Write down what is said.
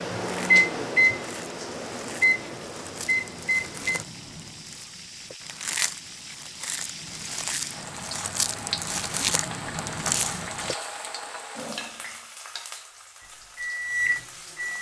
(no speech)